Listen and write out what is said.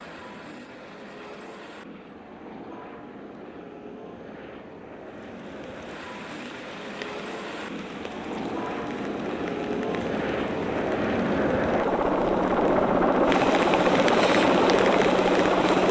(no speech)